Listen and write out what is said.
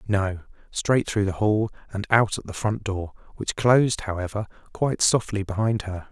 No, straight through the hall and out at the front door, which closed, however, quite softly behind her.